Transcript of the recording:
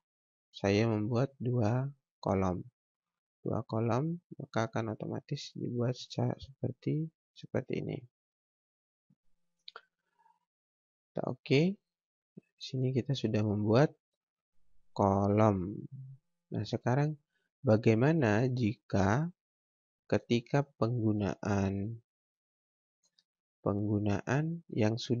saya membuat dua kolom. Maka akan otomatis dibuat seperti ini. Kita oke. Di sini kita sudah membuat kolom. Nah, sekarang bagaimana jika ketika penggunaan yang sudah